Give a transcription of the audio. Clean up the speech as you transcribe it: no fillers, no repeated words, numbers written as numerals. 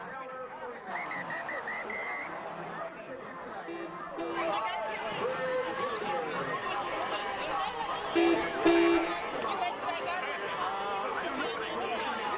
(no speech)